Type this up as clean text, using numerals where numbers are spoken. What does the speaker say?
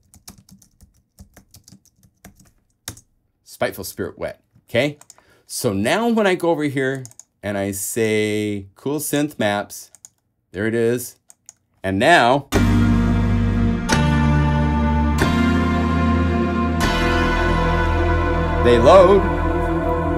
Spiteful Spirit Wet. Okay. So now when I go over here and I say Cool Synth Maps, there it is. And now they load.